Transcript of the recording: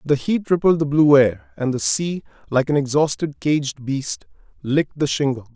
The heat rippled the blue air, and the sea, like an exhausted caged beast, licked the shingle.